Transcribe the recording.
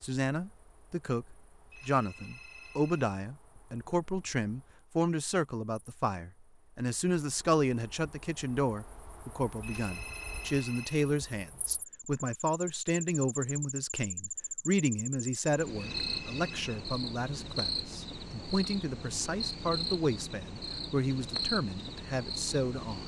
Susanna, the cook, Jonathan, Obadiah, and Corporal Trim formed a circle about the fire, and as soon as the scullion had shut the kitchen door, the corporal begun, chiz in the tailor's hands, with my father standing over him with his cane, reading him as he sat at work, a lecture upon the latus crevis, and pointing to the precise part of the waistband where he was determined to have it sewed on.